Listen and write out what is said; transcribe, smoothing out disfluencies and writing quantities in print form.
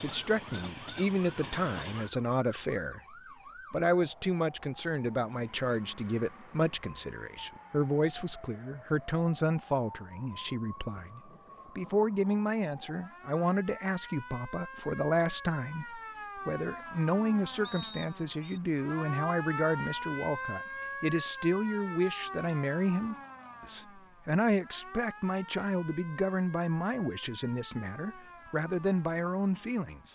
It struck me, even at the time, as an odd affair, but I was too much concerned about my charge to give it much consideration. Her voice was clear, her tones unfaltering, as she replied, "Before giving my answer, I wanted to ask you, Papa, for the last time, whether, knowing the circumstances as you do and how I regard Mr. Walcott, it is still your wish that I marry him? And I expect my child to be governed by my wishes in this matter rather than by her own feelings."